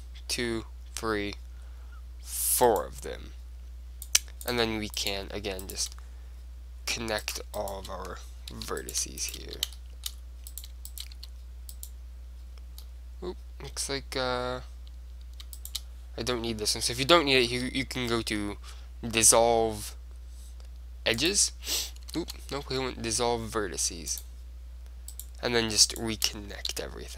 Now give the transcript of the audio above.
2, 3, 4 of them. And then we can, again, just connect all of our vertices here. Oop, looks like I don't need this one. So if you don't need it, you can go to dissolve edges. Oop, nope, we want dissolve vertices. And then just reconnect everything.